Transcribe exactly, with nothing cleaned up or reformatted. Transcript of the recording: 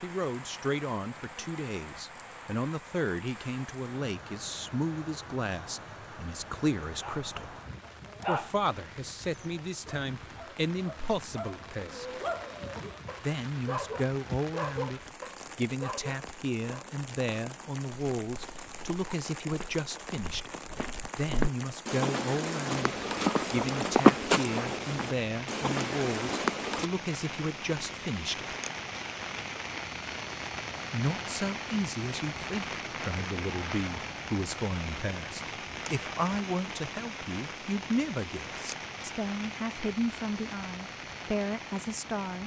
He rode straight on for two days, and on the third he came to a lake as smooth as glass and as clear as crystal. "Your father has set me this time an impossible task." "Then you must go all round it, giving a tap here and there on the walls to look as if you had just finished it. Then you must go all round it, giving a tap here and there on the walls to look as if you had just finished it." "Not so easy as you think," cried the little bee who was flying past. "If I weren't to help you, you'd never guess." Stone half hidden from the eye, bare as a star,